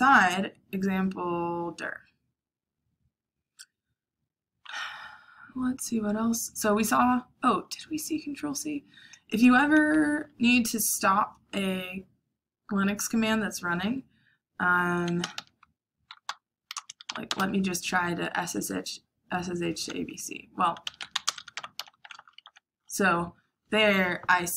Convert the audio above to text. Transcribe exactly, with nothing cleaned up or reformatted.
side, example dir. Let's see what else. So we saw, oh, did we see Control C? If you ever need to stop a Linux command that's running, um, like let me just try to S S H, S S H to A B C. Well, so there I